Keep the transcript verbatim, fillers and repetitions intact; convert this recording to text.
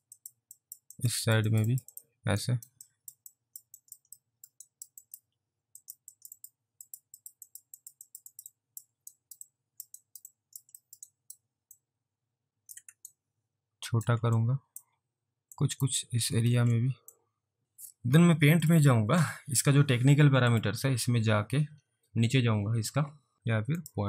इस साइड में भी ऐसे। छोटा करूँगा कुछ कुछ इस एरिया में भी। देन मैं पेंट में जाऊँगा, इसका जो टेक्निकल पैरामीटर्स है इसमें जाके नीचे जाऊँगा इसका, या फिर पॉइंट